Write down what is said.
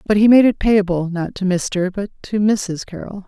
But he made it payable not to Mr. but to Mrs. Carroll.